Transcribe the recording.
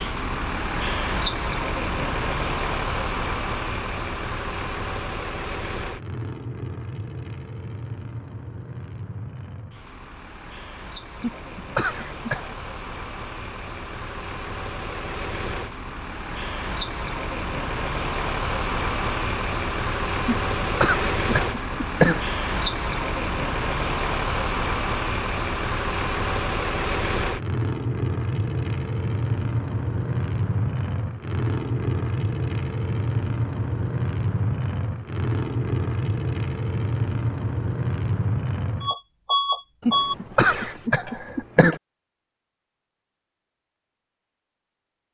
(no speech)